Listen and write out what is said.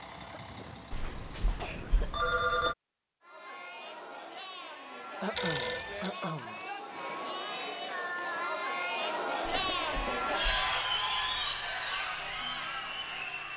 (no speech)